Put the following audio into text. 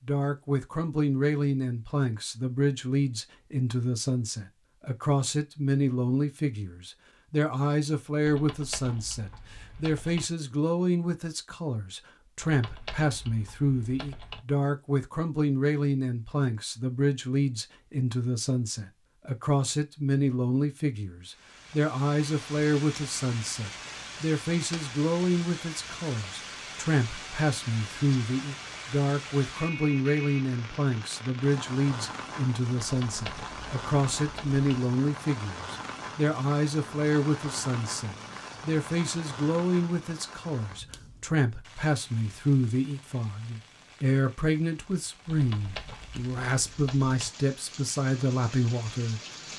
Dark with crumbling railing and planks, the bridge leads into the sunset. Across it, many lonely figures, their eyes aflare with the sunset, their faces glowing with its colors, tramp past me through the dark with crumbling railing and planks. The bridge leads into the sunset. Across it, many lonely figures, their eyes aflare with the sunset, their faces glowing with its colors, tramp past me through the dark with crumbling railing and planks. The bridge leads into the sunset. Across it, many lonely figures, their eyes aflare with the sunset, their faces glowing with its colors, tramp past me through the fog. Air pregnant with spring, rasp of my steps beside the lapping water,